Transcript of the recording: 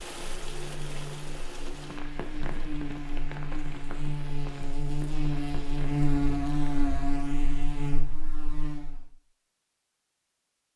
(no speech)